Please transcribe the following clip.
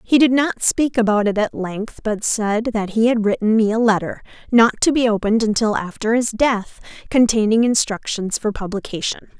He did not speak about it at length, but said that he had written me a letter, not to be opened until after his death, containing instructions for publication.